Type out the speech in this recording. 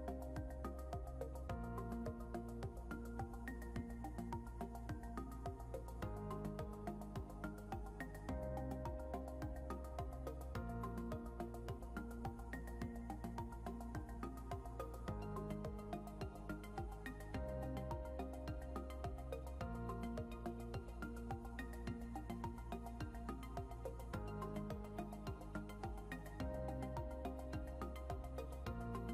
(no speech)